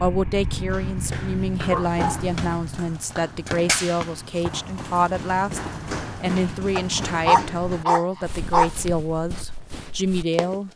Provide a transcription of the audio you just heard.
Or would they carry in screaming headlines the announcements that the Grey Seal was caged and caught at last, and in 3-inch type tell the world that the Great Seal was Jimmie Dale,